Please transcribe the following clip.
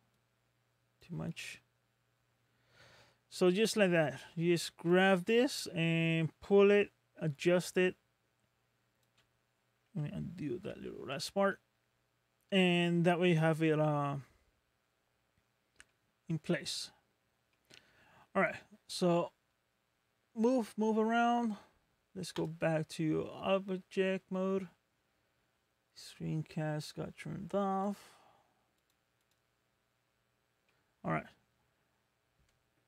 Too much. So just like that, you just grab this and pull it, adjust it. Let me undo that little last part. And that way you have it in place. All right, so move around. Let's go back to object mode. Screencast got turned off. All right.